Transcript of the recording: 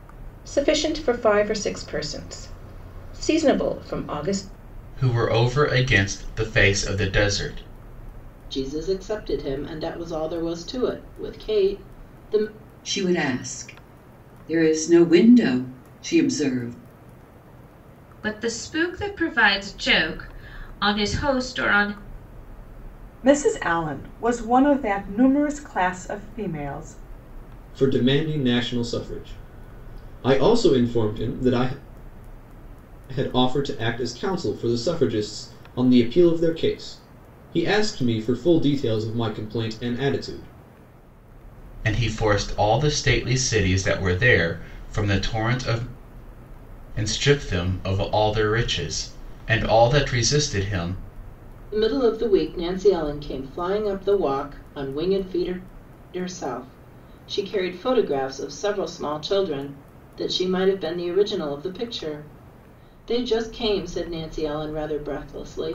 Sufficient for 5 or 6 persons. Seasonable from August. Who were over against the face of the desert. Jesus accepted him, and that was all there was to it. With Kate, she would ask. There is no window, she observed. But the spook that provides a joke on his host or on... Mrs. Allen was one of that numerous class of females for demanding national suffrage. I also informed him that I had offered to act as counsel for the suffragists on the appeal of their case. He asked me for full details of my complaint and attitude. And he forced all the stately cities that were there from the torrent of, and stripped them of all their riches, and all that resisted him. In the middle of the week, Nancy Ellen came flying up the walk on winged feet herself. She carried photographs of several small children, that she might have been the original of the picture. They just came, said Nancy Ellen rather breathlessly.